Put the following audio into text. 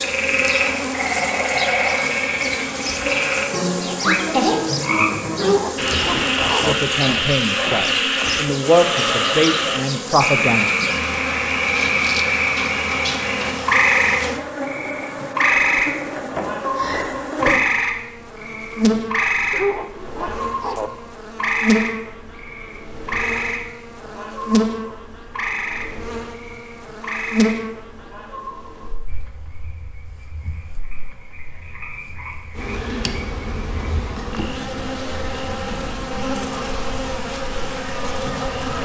Let the campaign start in the work of debate and propaganda.